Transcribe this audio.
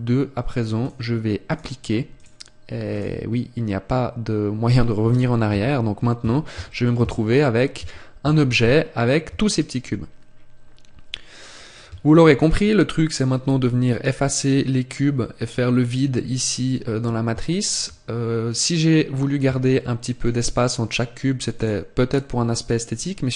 2 à présent, je vais appliquer. Et oui, il n'y a pas de moyen de revenir en arrière. Donc maintenant, je vais me retrouver avec un objet avec tous ces petits cubes. Vous l'aurez compris, le truc c'est maintenant de venir effacer les cubes et faire le vide ici dans la matrice. Si j'ai voulu garder un petit peu d'espace entre chaque cube, c'était peut-être pour un aspect esthétique, mais